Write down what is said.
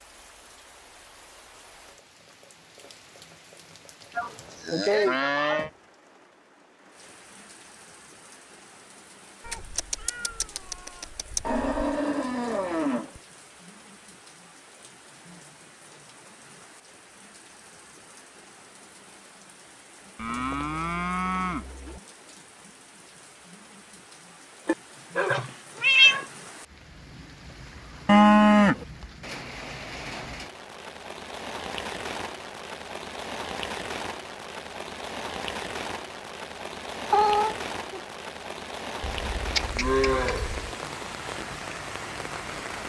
Okay.